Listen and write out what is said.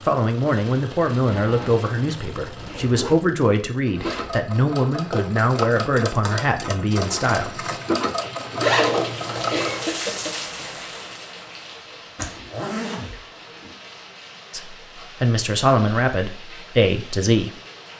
Following morning, when the poor milliner looked over her newspaper, she was overjoyed to read that no woman could now wear a bird upon her hat and be in style. And Mr. Solomon Rapid, A to Z.